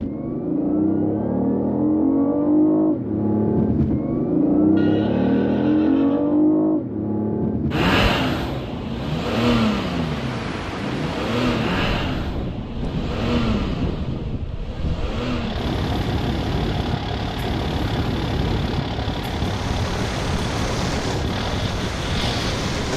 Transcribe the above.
(no speech)